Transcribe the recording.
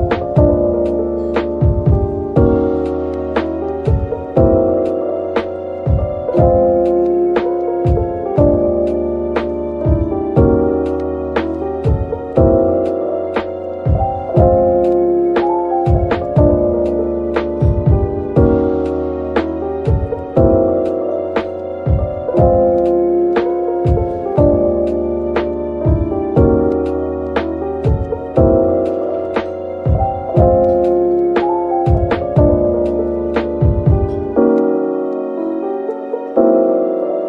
(no speech)